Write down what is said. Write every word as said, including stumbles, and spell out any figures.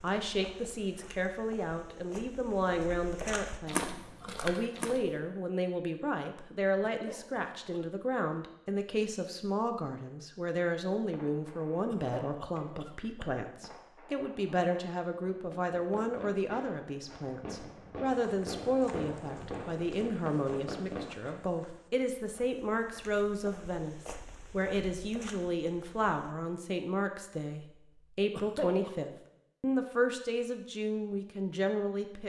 I shake the seeds carefully out and leave them lying round the parent plant. A week later, when they will be ripe, they are lightly scratched into the ground. In the case of small gardens, where there is only room for one bed or clump of peat plants, it would be better to have a group of either one or the other of these plants, rather than spoil the effect by the inharmonious mixture of both. It is the Saint Mark's Rose of Venice, where it is usually in flower on Saint Mark's Day, April twenty-fifth. In the first days of June, we can generally pick